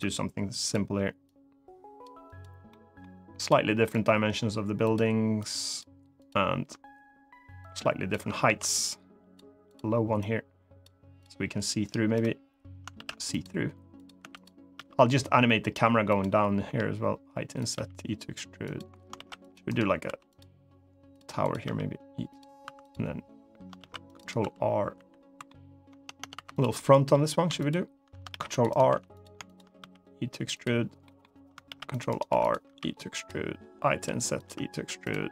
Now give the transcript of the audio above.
do something simpler. Slightly different dimensions of the buildings and slightly different heights. Low one here, so we can see through, maybe. See through. I'll just animate the camera going down here as well. Height inset, E to extrude. Should we do like a tower here, maybe? E. And then Control R. A little front on this one, should we do? Control R. E to extrude. Control R. E to extrude. I to inset, E to extrude.